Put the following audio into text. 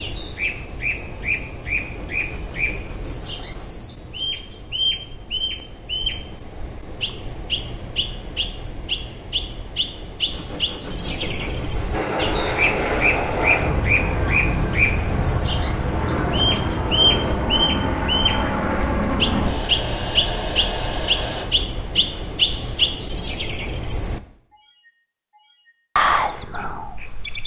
(no speech)